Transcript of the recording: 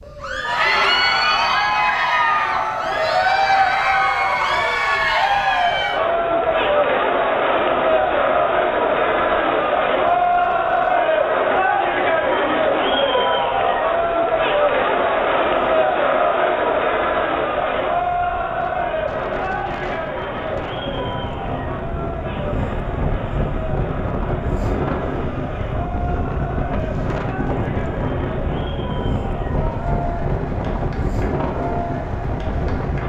(no speech)